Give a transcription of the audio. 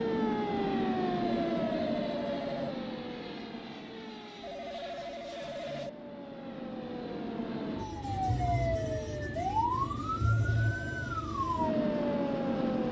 (no speech)